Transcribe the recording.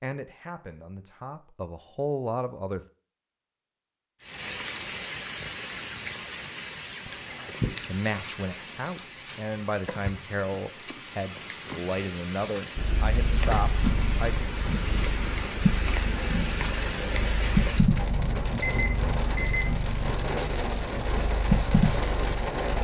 And it happened on the top of a whole lot of other The match went out, and by the time Carol had lighted another, I had stopped.